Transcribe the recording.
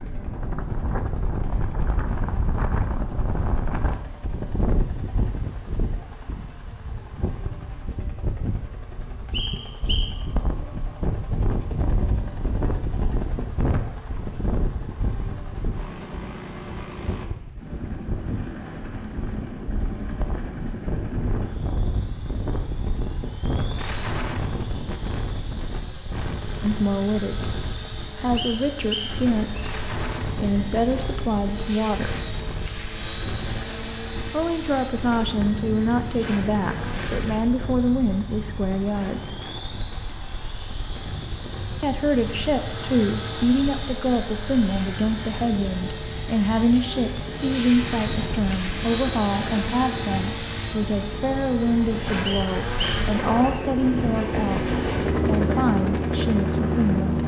and more wooded, has a richer appearance, and is better supplied with water. Owing to our precautions, we were not taken aback, but ran before the wind with square yards. We had heard of ships, too, beating up the Gulf of Finland against a head wind, and having a ship heave in sight astern, overhaul, and pass them, with as fair a wind as could blow, and all studding sails out, and find she was from Finland.